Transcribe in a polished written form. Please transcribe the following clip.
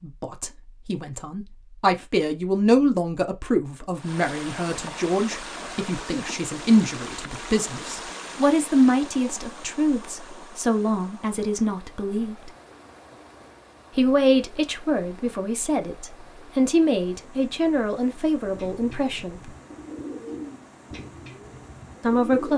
"But," he went on, "I fear you will no longer approve of marrying her to George, if you think she's an injury to the business." "What is the mightiest of truths, so long as it is not believed?" He weighed each word before he said it, and he made a general unfavorable impression. Some of her clothes